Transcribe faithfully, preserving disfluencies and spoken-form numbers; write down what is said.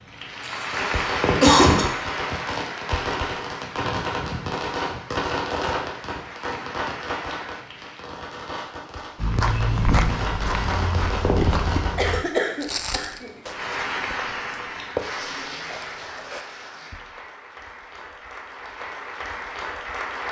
(no speech)